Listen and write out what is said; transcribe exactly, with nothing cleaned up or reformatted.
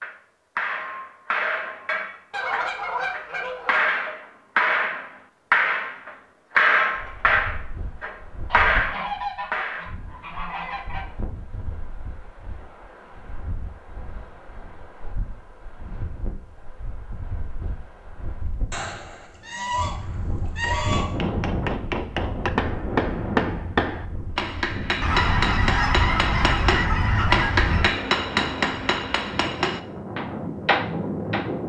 (no speech)